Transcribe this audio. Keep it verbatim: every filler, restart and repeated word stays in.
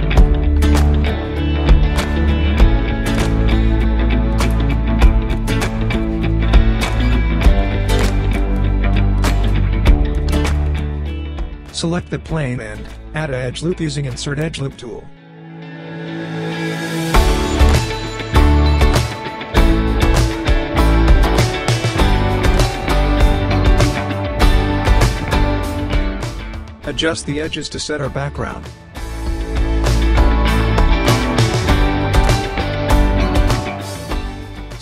Select the plane and add a edge loop using Insert Edge Loop tool. Adjust the edges to set our background.